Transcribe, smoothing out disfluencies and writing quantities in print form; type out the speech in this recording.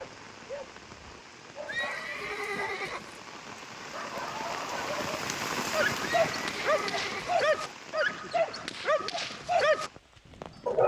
(no speech)